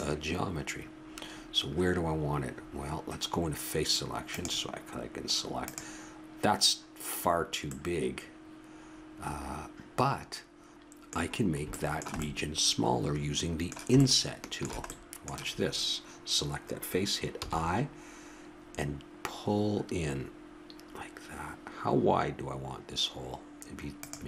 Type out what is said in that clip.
geometry. So where do I want it? Well, let's go into face selection so I can select. That's far too big, but I can make that region smaller using the inset tool. Watch this. Select that face, hit I, and pull in like that. How wide do I want this hole? Maybe